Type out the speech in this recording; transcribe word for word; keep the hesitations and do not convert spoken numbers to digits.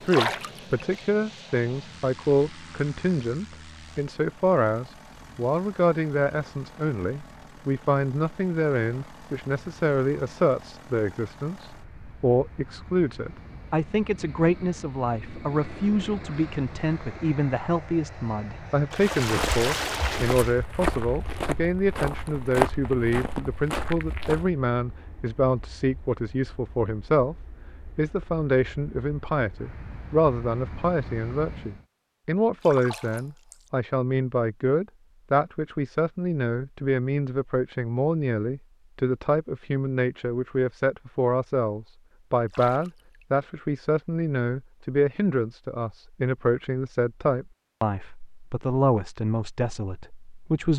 three. Particular things I call contingent, insofar as, while regarding their essence only, we find nothing therein which necessarily asserts their existence or excludes it. I think it's a greatness of life, a refusal to be content with even the healthiest mud. I have taken this course in order, if possible, to gain the attention of those who believe that the principle that every man is bound to seek what is useful for himself is the foundation of impiety, rather than of piety and virtue. In what follows, then, I shall mean by good that which we certainly know to be a means of approaching more nearly to the type of human nature which we have set before ourselves, by bad that which we certainly know to be a hindrance to us in approaching the said type. Life, but the lowest and most desolate, which was